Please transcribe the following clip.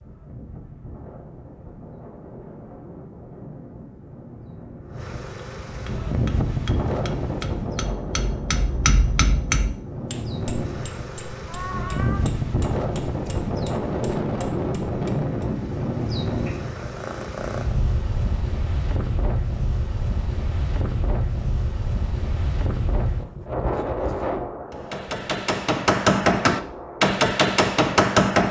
(no speech)